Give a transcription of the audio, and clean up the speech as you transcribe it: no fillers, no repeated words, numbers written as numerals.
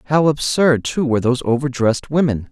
How absurd, too, were those overdressed women.